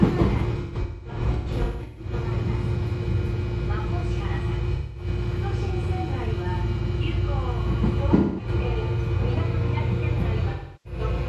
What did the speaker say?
(no speech)